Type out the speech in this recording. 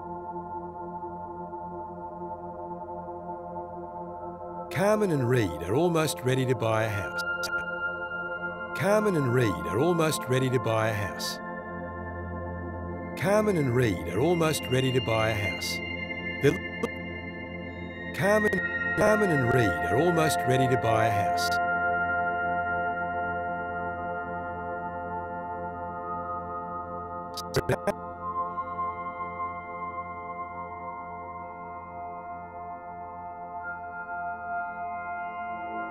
Carmen and Reed are almost ready to buy a house. Carmen and Reed are almost ready to buy a house. Carmen and Reed are almost ready to buy a house. Carmen and Reed are almost ready to buy a house.